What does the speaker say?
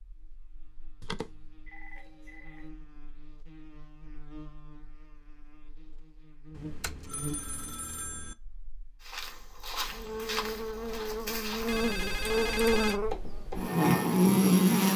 (no speech)